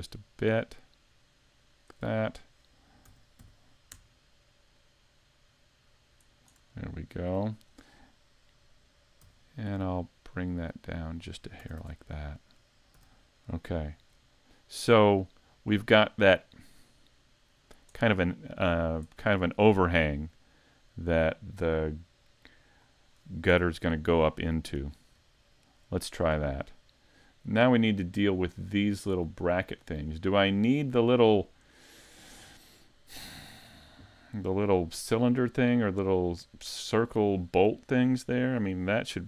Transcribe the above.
just a bit. That. There we go. And I'll bring that down just a hair like that. Okay. So we've got that kind of an overhang that the gutter is going to go up into. Let's try that. Now we need to deal with these little bracket things. Do I need the little cylinder thing or little circle bolt things there? I mean, that should